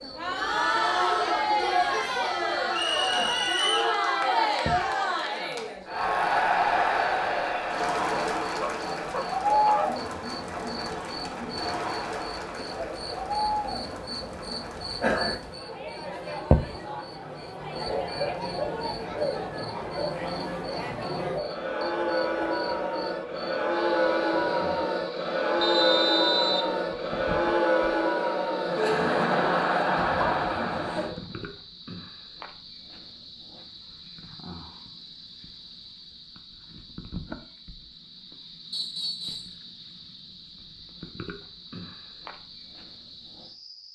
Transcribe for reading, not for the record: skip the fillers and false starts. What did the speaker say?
(no speech)